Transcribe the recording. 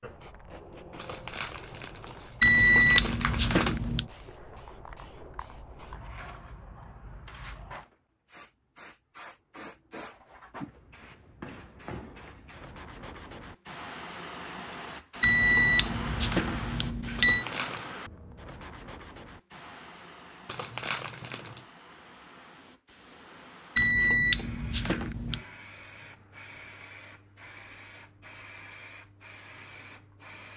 (no speech)